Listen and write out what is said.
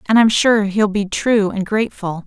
and I'm sure he'll be true and grateful.